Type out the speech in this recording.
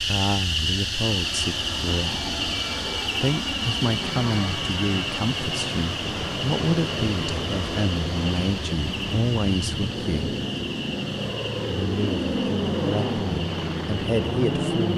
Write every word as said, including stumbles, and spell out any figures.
Ah, Leopold, c'est cool. Think of my coming to you comforts you. What would it be to have him who made you always with you? Who knew that he loved me and had heretofore